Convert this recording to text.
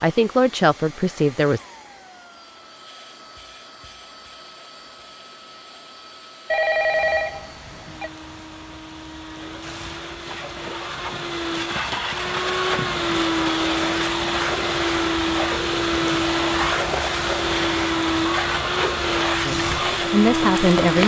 I think Lord Chelford perceived there was... And this happened every